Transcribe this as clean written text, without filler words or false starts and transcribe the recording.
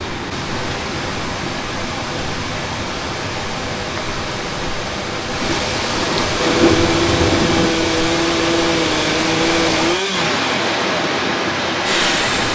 (no speech)